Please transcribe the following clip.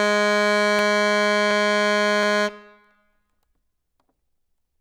(no speech)